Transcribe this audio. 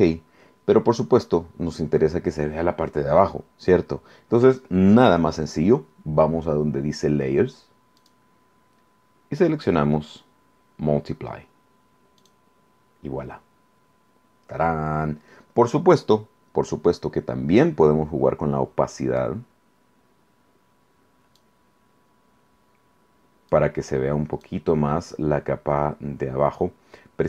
pero por supuesto nos interesa que se vea la parte de abajo, ¿cierto? Entonces, nada más sencillo, vamos a donde dice Layers y seleccionamos Multiply. Y voilà. ¡Tarán! Por supuesto que también podemos jugar con la opacidad para que se vea un poquito más la capa de abajo.